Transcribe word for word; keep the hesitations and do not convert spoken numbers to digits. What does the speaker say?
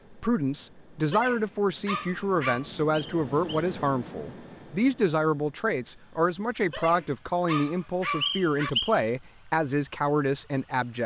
Prudence, desire to foresee future events so as to avert what is harmful. These desirable traits are as much a product of calling the impulse of fear into play as is cowardice and abject